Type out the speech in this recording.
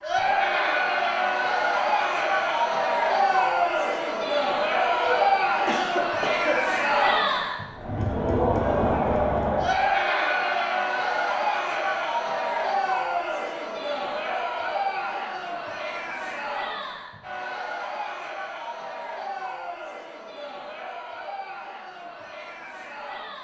(no speech)